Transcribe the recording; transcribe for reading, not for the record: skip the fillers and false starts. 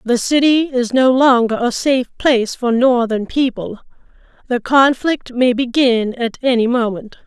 The city is no longer a safe place for northern people. The conflict may begin at any moment.